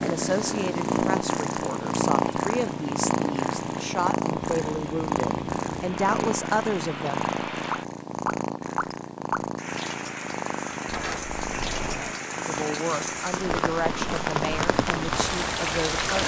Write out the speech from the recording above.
The Associated Press reporter saw 3 of these thieves shot and fatally wounded, and doubtless others of them work under the direction of the mayor and the chief of their department.